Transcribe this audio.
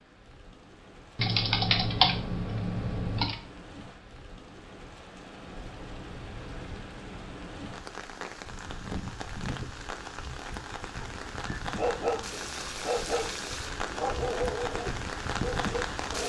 (no speech)